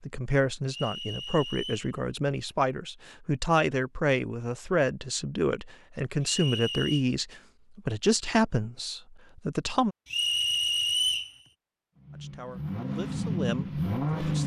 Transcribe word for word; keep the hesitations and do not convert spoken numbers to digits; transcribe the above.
The comparison is not inappropriate as regards many spiders, who tie their prey with a thread to subdue it and consume it at their ease. But it just happens that the Tom Watchtower lifts a limb,